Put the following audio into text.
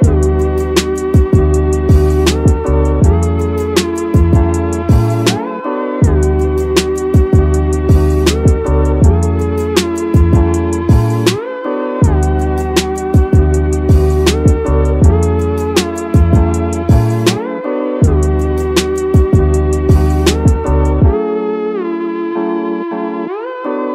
(no speech)